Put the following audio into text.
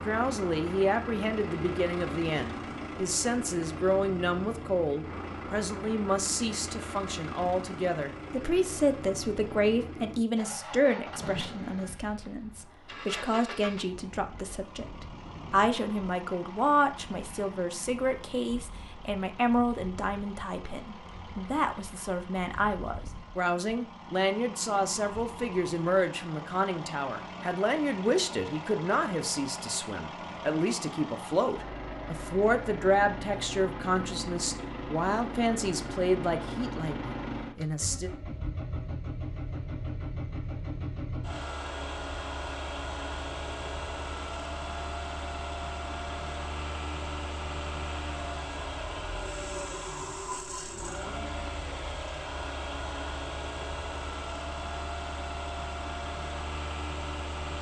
Drowsily, he apprehended the beginning of the end. His senses, growing numb with cold, presently must cease to function altogether. The priest said this with a grave and even a stern expression on his countenance, which caused Genji to drop the subject. I showed him my gold watch, my silver cigarette case, and my emerald and diamond tie pin. That was the sort of man I was. Rousing, Lanyard saw several figures emerge from the conning tower. Had Lanyard wished it, he could not have ceased to swim, at least to keep afloat. Athwart the drab texture of consciousness, wild fancies played like heat lightning in a still...